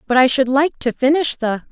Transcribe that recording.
But I should like to finish the